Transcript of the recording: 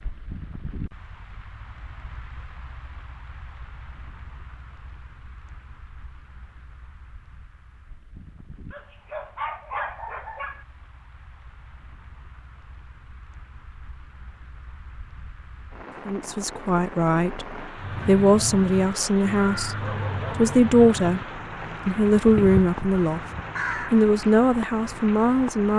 Prince was quite right. There was somebody else in the house. It was their daughter, in her little room up in the loft, and there was no other house for miles and miles.